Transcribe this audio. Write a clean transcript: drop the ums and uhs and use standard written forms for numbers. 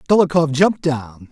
Dolokhov jumped down.